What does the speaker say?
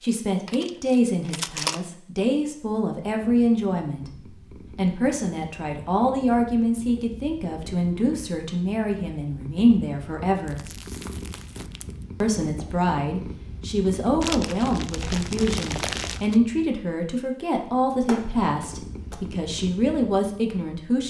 She spent 8 days in his palace, days full of every enjoyment. And Percinet tried all the arguments he could think of to induce her to marry him and remain there forever. Percinet's bride, she was overwhelmed with confusion and entreated her to forget all that had passed, because she really was ignorant who she